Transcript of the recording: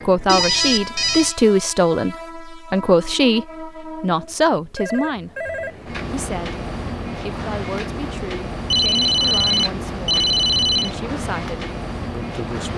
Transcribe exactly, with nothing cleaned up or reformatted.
Quoth Al-Rashid, "This too is stolen." And quoth she, "Not so, 'tis mine." He said, "If thy words be true, change the Quran once more." And she recited, "Into this